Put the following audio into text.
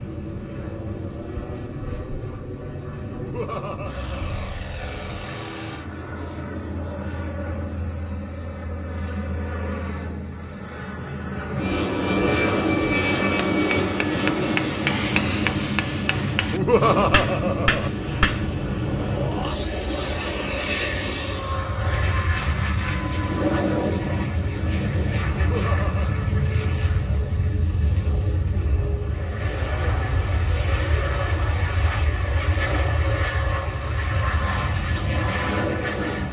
(no speech)